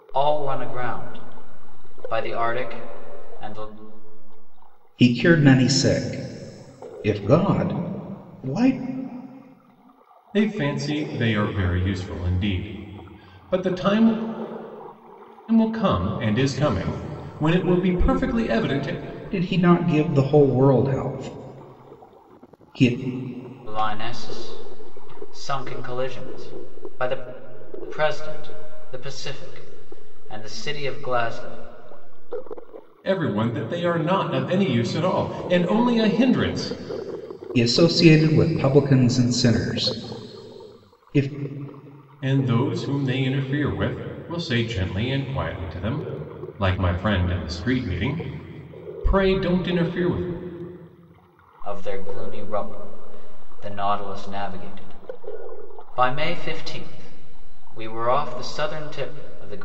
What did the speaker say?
all run aground by the Arctic and the... He cured many sick. If God, why? They fancy they are very useful indeed. But the time will come, and is coming, when it will be perfectly evident. Did he not give the whole world health? Linus, sunk in collisions by the President, the Pacific, and the city of Glasgow. Everyone that they are not of any use at all, and only a hindrance. He associated with publicans and sinners. And those whom they interfere with will say gently and quietly to them, like my friend in the street meeting, "Pray don't interfere with them." Of their gloomy rubble, the Nautilus navigated. By May 15th, we were off the southern tip